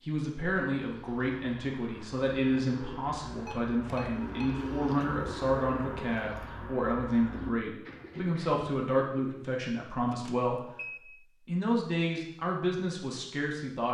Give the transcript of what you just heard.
He was apparently of great antiquity, so that it is impossible to identify him in any forerunner of Sargon of Akkad or Alexander the Great, putting himself to a dark blue confection that promised well. In those days, our business was scarcely thought